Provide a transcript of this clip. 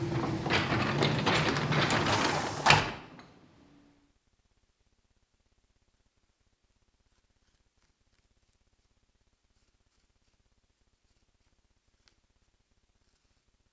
(no speech)